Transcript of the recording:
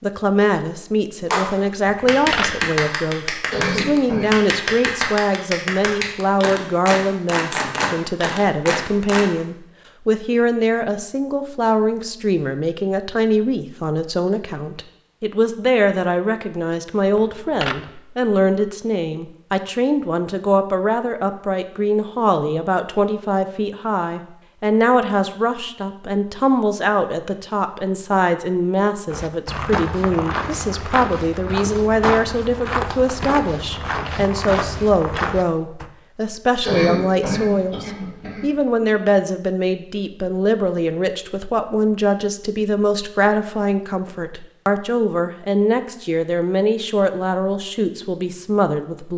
The clematis meets it with an exactly opposite way of growth, swinging down its great swags of many-flowered garland masses into the head of its companion, with here and there a single flowering streamer making a tiny wreath on its own account. It was there that I recognized my old friend, and learned its name. I trained one to go up a rather upright green holly about 25 feet high, and now it has rushed up and tumbles out at the top and sides in masses of its pretty bloom. This is probably the reason why they are so difficult to establish, and so slow to grow, especially on light soils, even when their beds have been made deep and liberally enriched with what one judges to be the most gratifying comfort. Arch over, and next year their many short lateral shoots will be smothered with bloom.